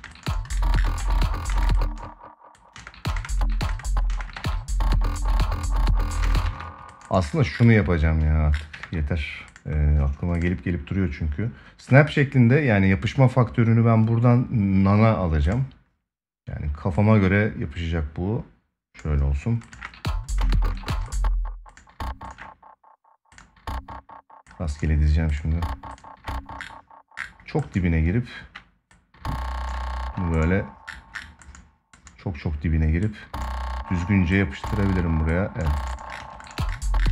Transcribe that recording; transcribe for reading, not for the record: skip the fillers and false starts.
Aslında şunu yapacağım ya artık. Yeter. Aklıma gelip duruyor çünkü. Snap şeklinde, yani yapışma faktörünü ben buradan nana alacağım. Yani kafama göre yapışacak bu. Şöyle olsun. Rastgele dizeceğim şimdi. Çok dibine girip böyle çok dibine girip düzgünce yapıştırabilirim buraya. Evet.